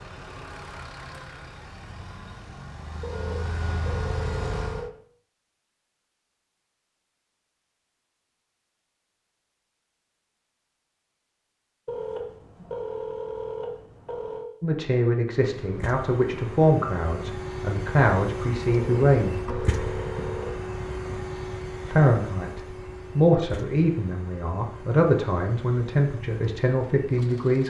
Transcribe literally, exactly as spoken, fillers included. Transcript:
Material existing out of which to form clouds, and clouds precede the rain. Fahrenheit. More so even than we are, at other times when the temperature is ten or fifteen degrees